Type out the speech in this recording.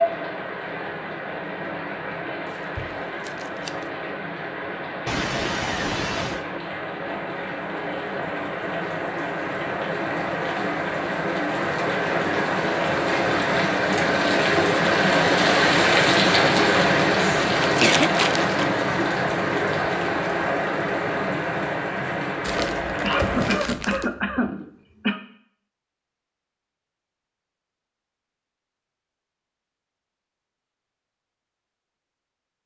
(no speech)